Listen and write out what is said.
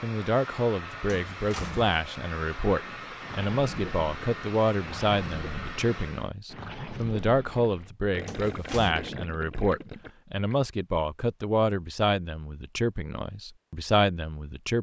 From the dark hull of the brig broke a flash and a report, and a musket ball cut the water beside them with a chirping noise. From the dark hull of the brig broke a flash and a report, and a musket ball cut the water beside them with a chirping noise.